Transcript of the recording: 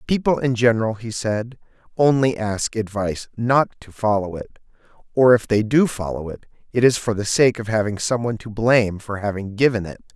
People in general, he said, only ask advice not to follow it. Or if they do follow it, it is for the sake of having someone to blame for having given it.